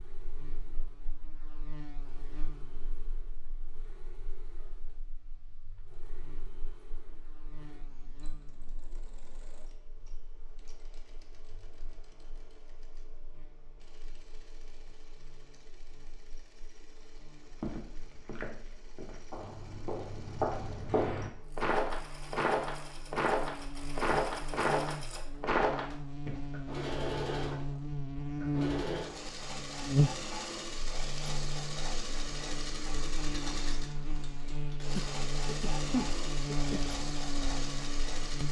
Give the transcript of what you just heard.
(no speech)